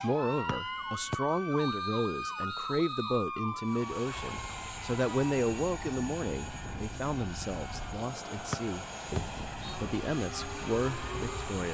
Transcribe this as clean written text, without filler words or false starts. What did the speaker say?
Moreover, a strong wind arose and carried the boat into mid-ocean, so that when they awoke in the morning, they found themselves lost at sea. But the Emmets were victorious.